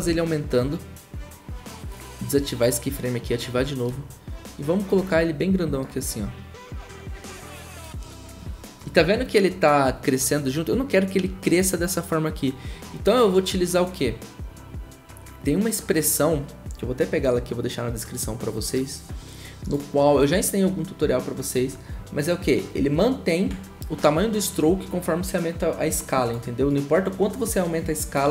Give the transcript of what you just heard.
ele aumentando. Desativar esse keyframe aqui, ativar de novo. E vamos colocar ele bem grandão aqui assim, ó. E tá vendo que ele tá crescendo junto? Eu não quero que ele cresça dessa forma aqui. Então eu vou utilizar o quê? Tem uma expressão, que eu vou até pegar ela aqui, eu vou deixar na descrição pra vocês. No qual eu já ensinei algum tutorial pra vocês. Mas é o quê? Ele mantém o tamanho do stroke conforme você aumenta a escala, entendeu? Não importa o quanto você aumenta a escala,